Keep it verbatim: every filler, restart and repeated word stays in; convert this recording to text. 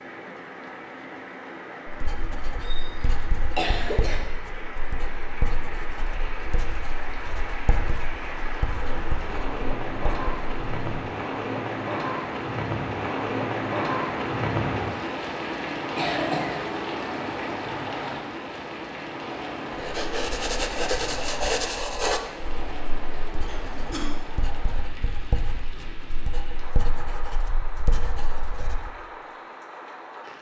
(no speech)